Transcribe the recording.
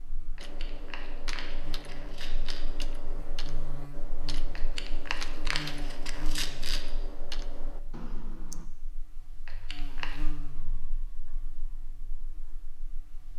(no speech)